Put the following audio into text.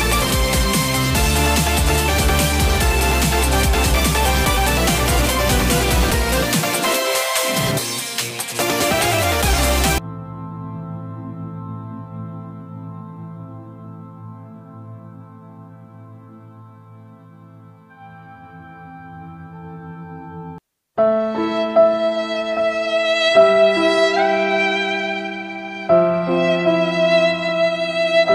(no speech)